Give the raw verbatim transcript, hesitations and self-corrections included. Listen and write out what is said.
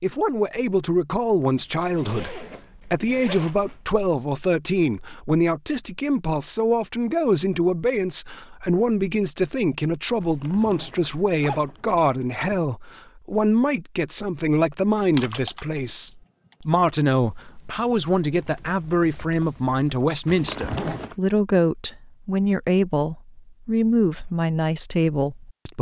If one were able to recall one's childhood, at the age of about twelve or thirteen, when the artistic impulse so often goes into abeyance, and one begins to think in a troubled, monstrous way about God and hell, one might get something like the mind of this place. Martineau, how is one to get the Avebury frame of mind to Westminster? Little goat, when you're able, remove my nice table.